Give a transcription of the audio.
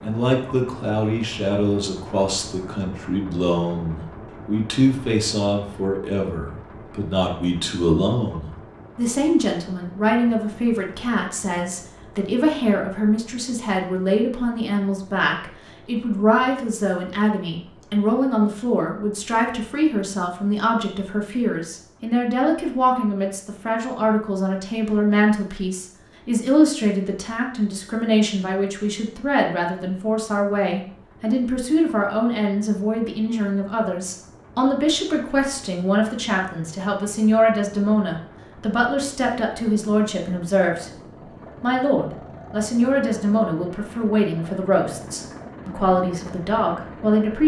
And like the cloudy shadows across the country blown, we two face on forever, but not we two alone. The same gentleman, writing of a favorite cat, says that if a hair of her mistress's head were laid upon the animal's back, it would writhe as though in agony, and rolling on the floor, would strive to free herself from the object of her fears. In their delicate walking amidst the fragile articles on a table or mantelpiece is illustrated the tact and discrimination by which we should thread rather than force our way, and in pursuit of our own ends avoid the injuring of others. On the bishop requesting one of the chaplains to help the Signora Desdemona, the butler stepped up to his lordship and observed, "My lord, La Signora Desdemona will prefer waiting for the roasts," the qualities of the dog, while it